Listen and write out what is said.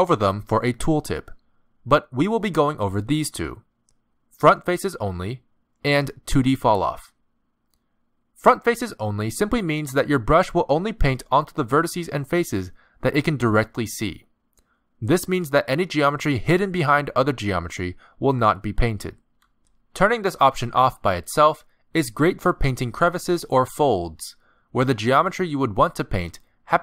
over them for a tooltip, but we will be going over these two, front faces only and 2D falloff. Front faces only simply means that your brush will only paint onto the vertices and faces that it can directly see. This means that any geometry hidden behind other geometry will not be painted. Turning this option off by itself is great for painting crevices or folds, where the geometry you would want to paint